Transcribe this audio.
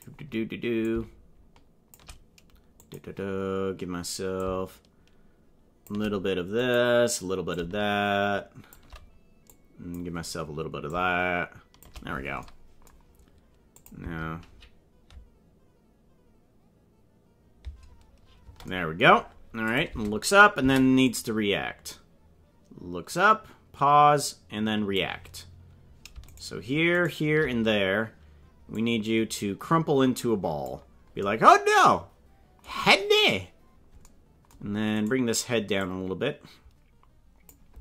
Give myself a little bit of this, a little bit of that. And give myself a little bit of that. There we go. Now. There we go. Alright, looks up and then needs to react. Looks up, pause, and then react. So here, here, and there, we need you to crumple into a ball. Be like, oh no! Head there! And then bring this head down a little bit.